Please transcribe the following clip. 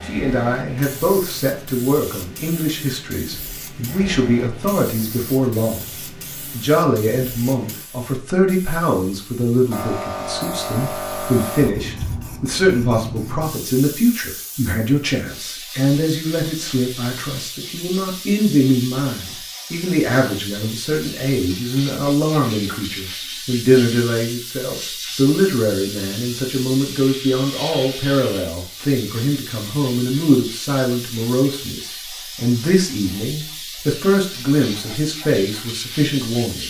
She and I have both set to work on English histories, and we shall be authorities before long. Jolly and Monk offer £30 for the little book if it suits them, when finished, with certain possible profits in the future. You had your chance, and as you let it slip, I trust that you will not envy me mine. Even the average man of a certain age is an alarming creature. When dinner delays itself, the literary man in such a moment goes beyond all parallel thing for him to come home in a mood of silent moroseness. And this evening, the first glimpse of his face was sufficient warning.